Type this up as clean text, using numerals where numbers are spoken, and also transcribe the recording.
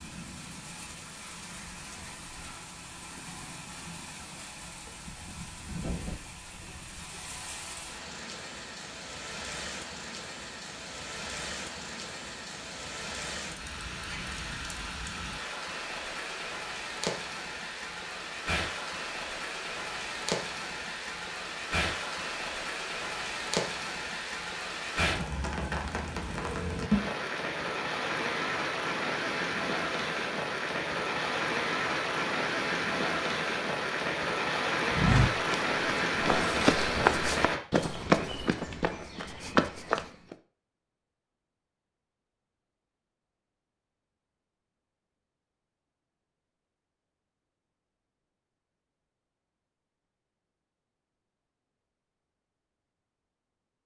(no speech)